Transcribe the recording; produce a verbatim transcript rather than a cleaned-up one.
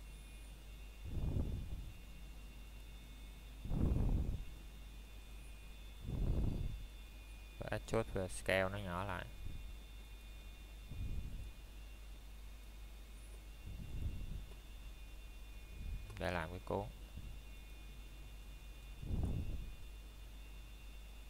và adjust về scale nó nhỏ lại. Để làm cái cuốn.